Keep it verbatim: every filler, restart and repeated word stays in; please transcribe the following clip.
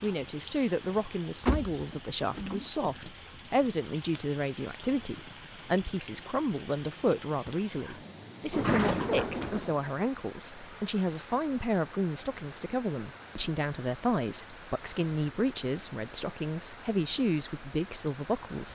We noticed too that the rock in the sidewalls of the shaft was soft, evidently due to the radioactivity, and pieces crumbled underfoot rather easily. This is somewhat thick, and so are her ankles, and she has a fine pair of green stockings to cover them, reaching down to their thighs, buckskin knee breeches, red stockings, heavy shoes with big silver buckles,